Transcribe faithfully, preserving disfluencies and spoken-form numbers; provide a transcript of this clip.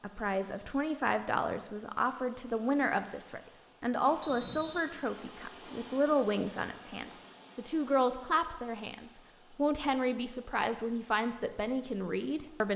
A prize of twenty-five dollars was offered to the winner of this race, and also a silver trophy cup with little wings on its handle. The two girls clapped their hands. "Won't Henry be surprised when he finds that Benny can read?"